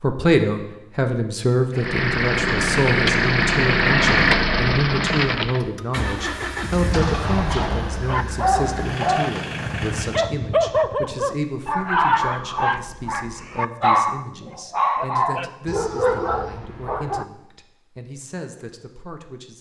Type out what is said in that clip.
For Plato, having observed that the intellectual soul is an immaterial nature and an immaterial mode of knowledge, held that the forms of things known subsist immaterial with such image, which is able freely to judge of the species of these images, and that this is the mind or intellect. And he says that the part which is